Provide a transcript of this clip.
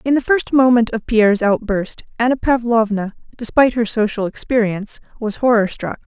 In the first moment of Pierre's outburst, Anna Pavlovna, despite her social experience, was horror-struck.